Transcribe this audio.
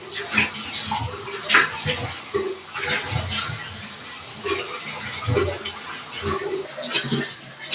(no speech)